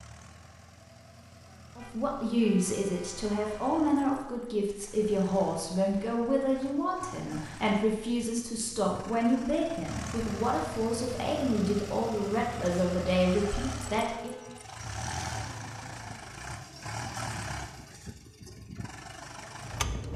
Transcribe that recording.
Of what use is it to have all manner of good gifts if your horse won't go whither you want him, and refuses to stop when you bid him? With what a force of agony did all the rattlers of the day repeat that